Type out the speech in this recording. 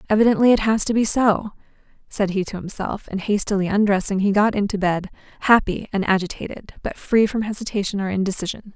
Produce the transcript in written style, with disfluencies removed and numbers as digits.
Evidently it has to be so, said he to himself, and hastily undressing, he got into bed, happy and agitated, but free from hesitation or indecision.